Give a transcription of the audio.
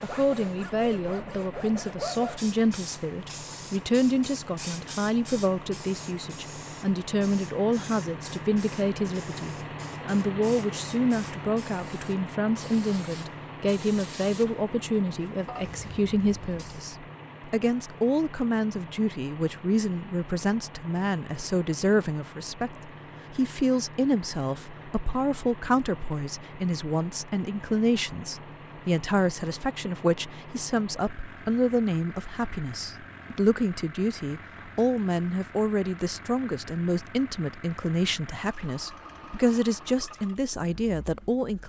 Accordingly Baliol, though a prince of a soft and gentle spirit, returned into Scotland highly provoked at this usage, and determined at all hazards to vindicate his liberty; and the war which soon after broke out between France and England gave him a favorable opportunity of executing his purpose. Against all the commands of duty which reason represents to man as so deserving of respect, he feels in himself a powerful counterpoise in his wants and inclinations, the entire satisfaction of which he sums up under the name of happiness. Looking to duty, all men have already the strongest and most intimate inclination to happiness, because it is just in this idea that all inclinations